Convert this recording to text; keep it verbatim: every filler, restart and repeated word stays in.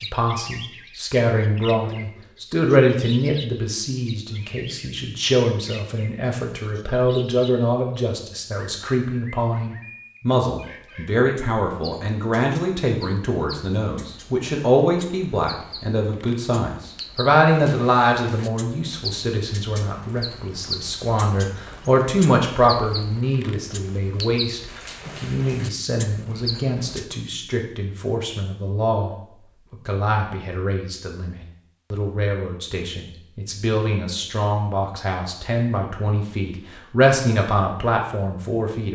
Posse, scattering broadly, stood ready to nip the besieged in case he should show himself in an effort to repel the juggernaut of justice that was creeping upon him. Muzzle very powerful and gradually tapering towards the nose, which should always be black and of a good size, providing that the lives of the more useful citizens were not recklessly squandered or too much property needlessly laid waste. The community sentiment was against a too strict enforcement of the law, but Calliope had raised the limit. Little railroad station, its building a strong box house ten by twenty feet, resting upon a platform four feet